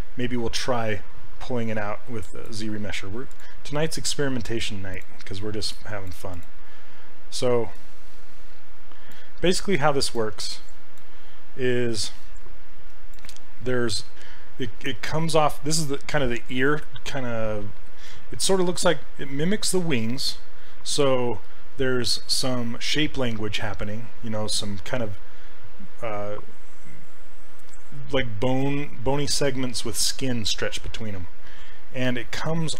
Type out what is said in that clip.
maybe we'll try pulling it out with ZRemesher. Tonight's experimentation night because we're just having fun. So basically how this works is it comes off, this is the kind of the ear, it sort of looks like it mimics the wings, so there's some shape language happening, you know, some kind of like bony segments with skin stretched between them, and it comes